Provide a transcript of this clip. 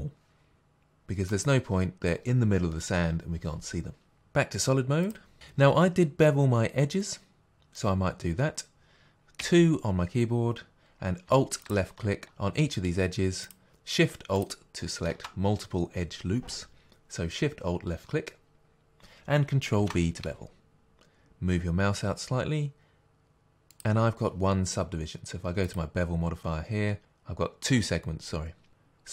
because there's no point, they're in the middle of the sand and we can't see them. Back to solid mode. Now I did bevel my edges, so I might do that. 2 on my keyboard and Alt left click on each of these edges, Shift Alt to select multiple edge loops. So Shift Alt left click and Control B to bevel. Move your mouse out slightly and I've got one subdivision. So if I go to my bevel modifier here, I've got 2 segments, sorry.